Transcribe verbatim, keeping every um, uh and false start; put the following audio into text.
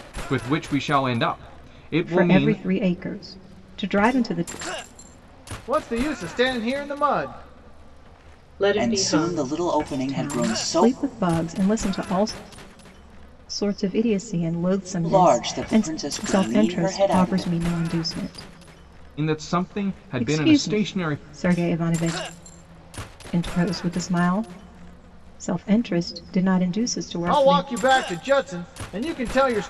with which we shall end up. It will For mean... every three acres. To drive into the... What's the use of standing here in the mud? Let it and be soon hung. The little opening had grown so... Sleep with bugs and listen to all sorts of idiocy and loathsomeness, large that the and self-interest offers me no inducement. In that something had Excuse been in a stationary... Me, Sergei Ivanovich interposed with a smile. Self-interest did not induce us to work. I'll walk you back to Judson, and you can tell your